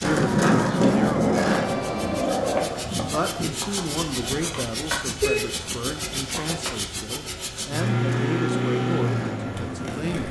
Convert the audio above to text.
But he soon won the great battles of Fredericksburg and Chancellorsville, and made his way north into Pennsylvania.